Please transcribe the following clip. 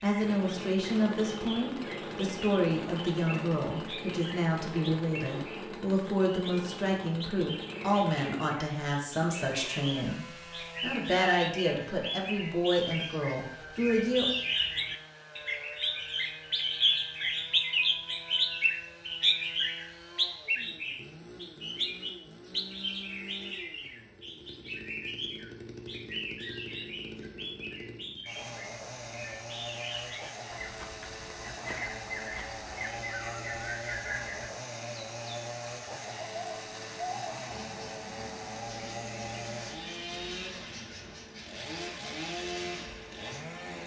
As an illustration of this point, the story of the young girl, which is now to be related, will afford the most striking proof. All men ought to have some such training. Not a bad idea to put every boy and girl through a year.